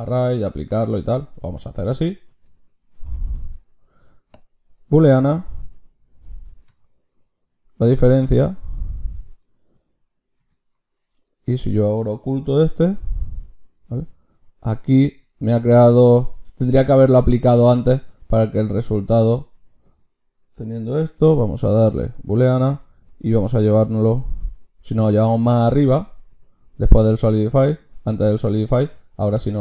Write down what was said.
array, aplicarlo y tal. Vamos a hacer así. Booleana. La diferencia. Y si yo ahora oculto este, ¿vale? Aquí me ha creado, tendría que haberlo aplicado antes para que el resultado, teniendo esto, vamos a darle booleana y vamos a llevárnoslo, si nos llevamos más arriba, después del Solidify, antes del Solidify, ahora sí no.